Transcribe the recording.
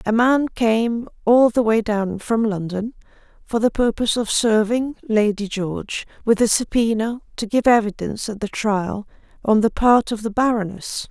A man came all the way down from London for the purpose of serving Lady George with a subpoena to give evidence at the trial on the part of the Baroness.